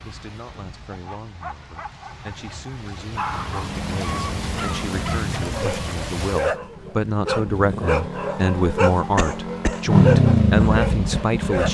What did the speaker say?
This did not last very long, however, and she soon resumed her broken ways, and she returned to the question of the will, but not so directly, and with more art, joint, and laughing spitefully.